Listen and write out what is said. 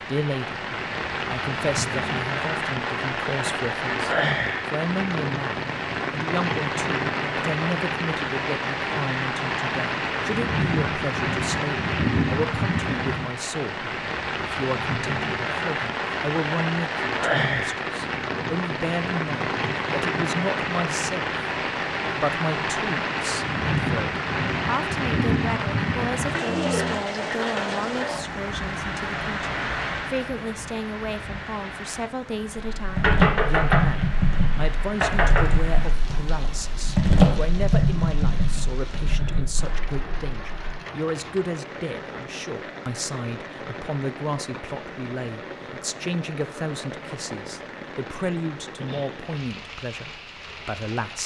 Dear lady, I confess that I have often given cause for offence, for I am only a man, and a young one too, but I never committed a deadly crime until today. Should it be your pleasure to slay me, I will come to you with my sword. If you are content with a flogging, I will run with you to my mistress. Only bear in mind that it was not myself, but my tools and fled. Often in good weather, the boys of George's Square would go on long excursions into the country, frequently staying away from home for several days at a time. Young man, I advise you to beware of paralysis, for I never in my life saw a patient in such great danger. You're as good as dead, I'm sure. My side, upon the grassy plot we lay, exchanging 1,000 kisses, the prelude to more poignant pleasure. But alas,